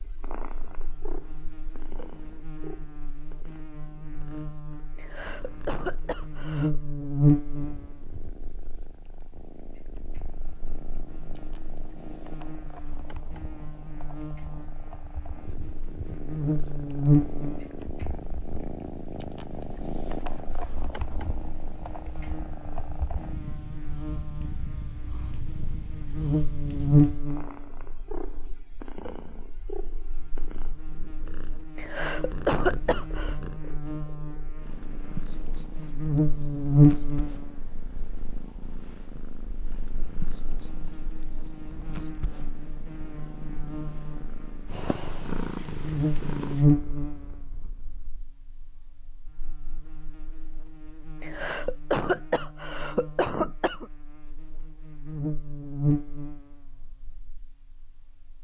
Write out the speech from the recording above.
(no speech)